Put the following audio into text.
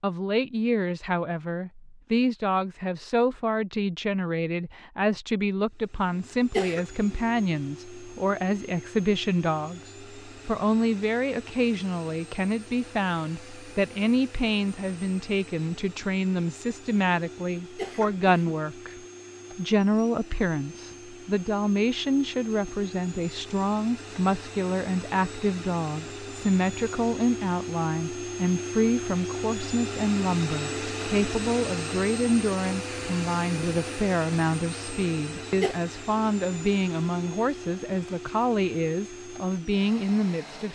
Of late years, however, these dogs have so far degenerated as to be looked upon simply as companions or as exhibition dogs, for only very occasionally can it be found that any pains have been taken to train them systematically for gun work. General appearance. The Dalmatian should represent a strong, muscular, and active dog, symmetrical in outline and free from coarseness and lumber, capable of great endurance combined with a fair amount of speed. Is as fond of being among horses as the collie is of being in the midst of